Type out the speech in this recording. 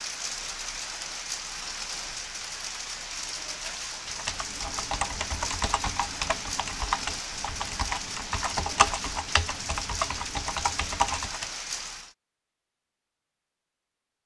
(no speech)